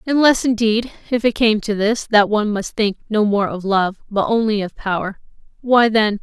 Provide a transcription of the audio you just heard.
Unless indeed, if it came to this, that one must think no more of love, but only of power. Why then,